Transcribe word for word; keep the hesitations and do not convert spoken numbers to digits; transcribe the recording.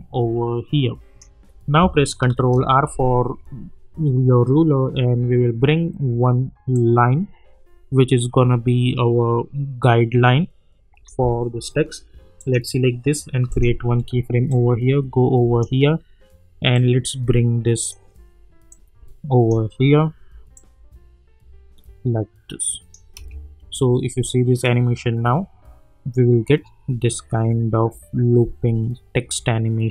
over here. Now press Ctrl R for your ruler and we will bring one line which is gonna be our guideline for this text. Let's select this and create one keyframe over here. Go over here and let's bring this over here like this. So if you see this animation now, we will get this kind of looping text animation.